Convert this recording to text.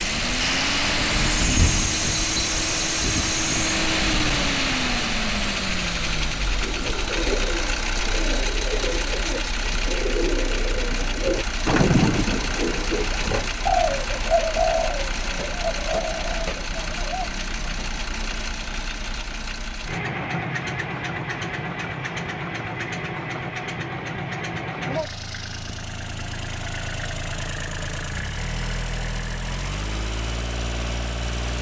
(no speech)